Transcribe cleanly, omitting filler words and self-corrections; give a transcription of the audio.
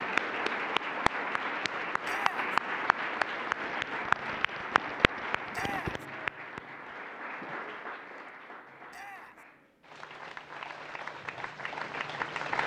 (no speech)